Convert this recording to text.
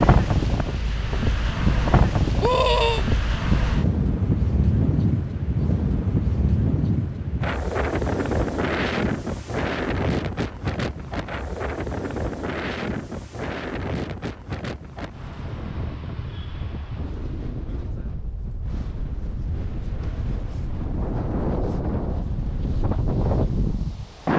(no speech)